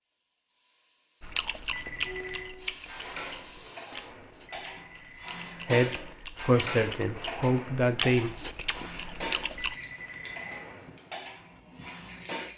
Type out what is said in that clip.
Head for certain. Hope that they